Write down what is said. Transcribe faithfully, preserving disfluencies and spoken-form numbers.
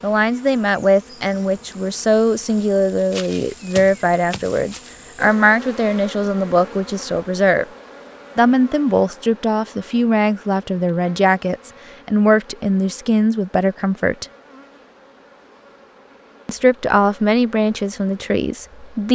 The lines they met with, and which were so singularly verified afterwards, are marked with their initials on the book, which is still preserved. Thumb and Thimble stripped off the few rags left of their red jackets, and worked in their skins with better comfort. Stripped off many branches from the trees.